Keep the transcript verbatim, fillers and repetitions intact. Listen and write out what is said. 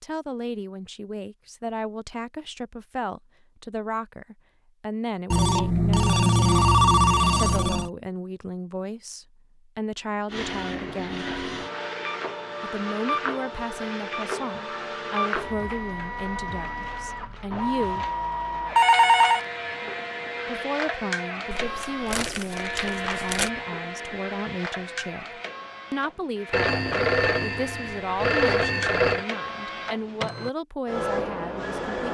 Tell the lady when she wakes that I will tack a strip of felt to the rocker, and then it will make no noise," said the low and wheedling voice, and the child retired again. "At the moment you are passing the croissant, I will throw the room into darkness, and you—" Before replying, the gypsy once more turned her almond eyes toward Aunt Rachel's chair. She did not believe, however, that this was at all the notion she had in mind, and what little poise I had was completely